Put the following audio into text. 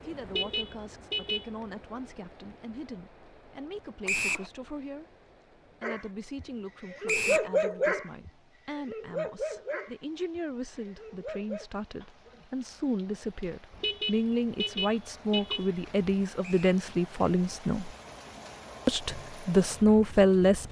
See that the water casks are taken on at once, Captain, and hidden. And make a place for Christopher here. And at a beseeching look from Chris, he added with a smile, and Amos. The engineer whistled, the train started, and soon disappeared, mingling its white smoke with the eddies of the densely falling snow. The snow fell less